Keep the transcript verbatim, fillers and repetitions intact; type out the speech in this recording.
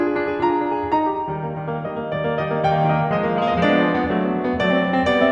(no speech)